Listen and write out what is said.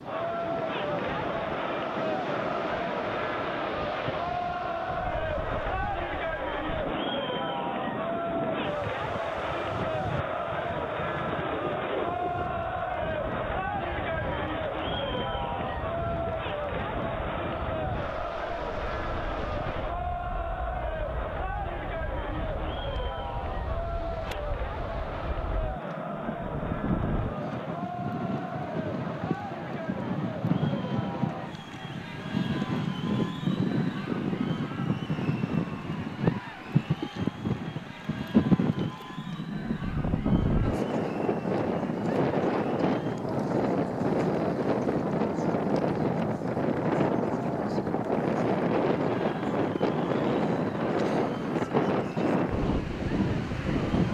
(no speech)